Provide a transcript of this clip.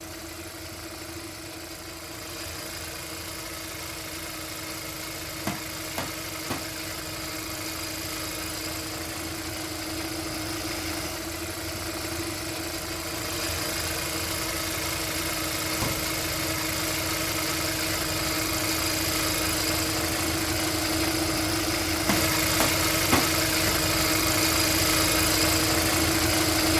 (no speech)